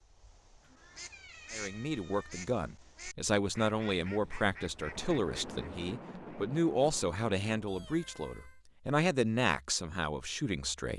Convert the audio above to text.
hiring me to work the gun, as I was not only a more practiced artillerist than he, but knew also how to handle a breech loader, and I had the knack somehow of shooting straight.